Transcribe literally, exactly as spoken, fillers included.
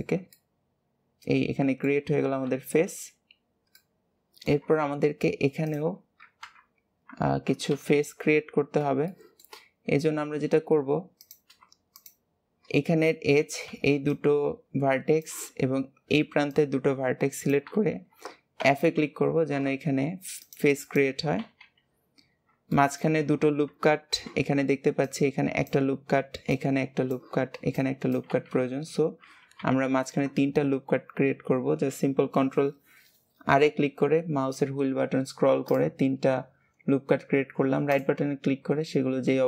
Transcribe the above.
ওকে, এই এখানে ক্রিয়েট হয়ে গেল আমাদের ফেস। এরপর আমাদেরকে এখানেও কিছু ফেস ক্রিয়েট করতে হবে। এই জন্য আমরা যেটা করব, এখানের এজ এই দুটো ভার্টেক্স এবং এই প্রান্তের দুটো ভার্টেক্স সিলেক্ট করে এফে ক্লিক করব যেন এখানে ফেস ক্রিয়েট হয়। মাঝখানে দুটো লুপ কাট এখানে দেখতে পাচ্ছি, এখানে একটা লুপ কাট, এখানে একটা লুপ কাট, এখানে একটা লুপ কাট প্রয়োজন। সো আমরা মাঝখানে তিনটা লুপ কাট ক্রিয়েট করব। জাস্ট সিম্পল কন্ট্রোল আর এ ক্লিক করে মাউসের হুইল বাটন স্ক্রল করে তিনটা লুপ কাট ক্রিয়েট করলাম। রাইট বাটনে ক্লিক করে সেগুলো যেই